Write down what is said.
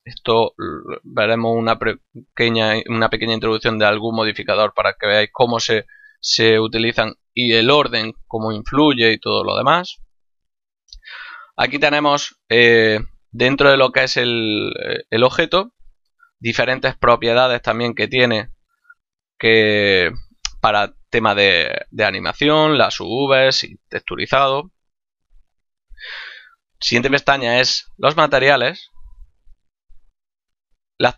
Esto veremos una pequeña introducción de algún modificador para que veáis cómo se utilizan y el orden, cómo influye y todo lo demás. Aquí tenemos dentro de lo que es el objeto diferentes propiedades también que tiene para tema de animación, las UVs y texturizado. Siguiente pestaña es los materiales. Las